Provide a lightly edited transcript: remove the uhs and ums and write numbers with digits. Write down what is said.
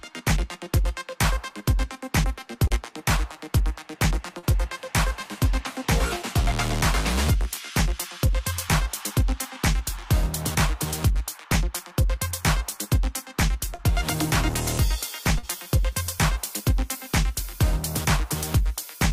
(no speech)